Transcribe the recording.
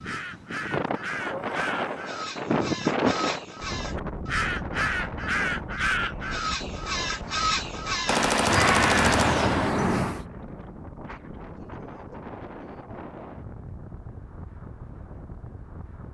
(no speech)